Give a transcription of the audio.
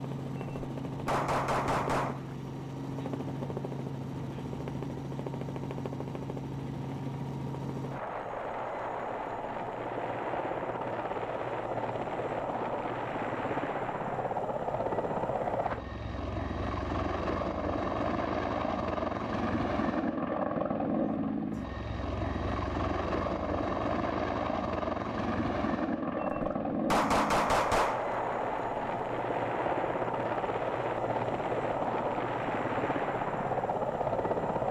(no speech)